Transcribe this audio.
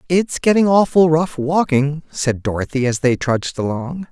"It's getting awful rough walking," said Dorothy as they trudged along.